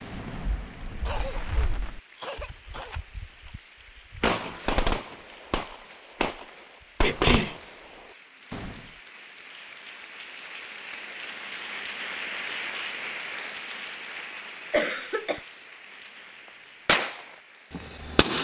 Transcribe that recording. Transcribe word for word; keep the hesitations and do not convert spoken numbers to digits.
(no speech)